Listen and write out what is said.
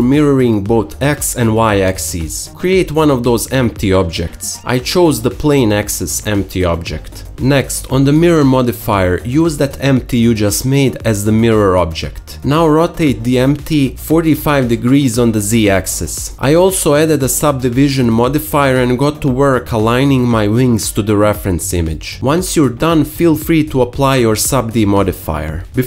mirroring both x and y axes. Create one of those empty objects. I chose the plane axis empty object. Next, on the mirror modifier, use that empty you just made as the mirror object. Now rotate the empty 45 degrees on the z-axis. I also added a subdivision modifier and got to work aligning my wings to the reference image. Once you're done, feel free to apply your sub-D modifier.